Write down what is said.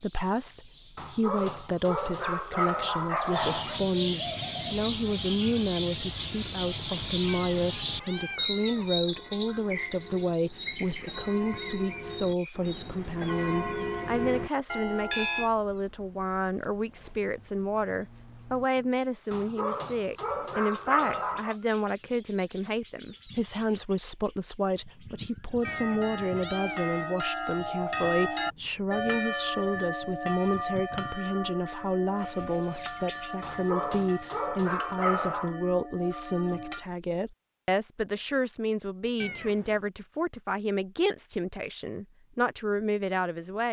The past, he wiped that off his recollection as with a sponge. Now he was a new man with his feet out of the mire and a clean road all the rest of the way, with a clean sweet soul for his companion. I'd been accustomed to make him swallow a little wine or weak spirits and water, a way of medicine when he was sick, and in fact I have done what I could to make him hate them. His hands were spotless white, but he poured some water in a basin and washed them carefully, shrugging his shoulders with a momentary comprehension of how laughable must that sacrament be in the eyes of the worldly Sim MacTaggart. Yes, but the surest means will be to endeavour to fortify him against temptation, not to remove it out of his way.